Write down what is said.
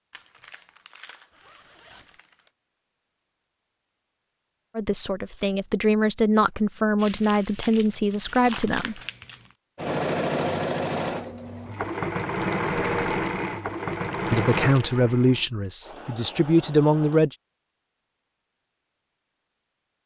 Or this sort of thing if the dreamers did not confirm or deny the tendencies ascribed to them. The counter-revolutionaries who distributed among the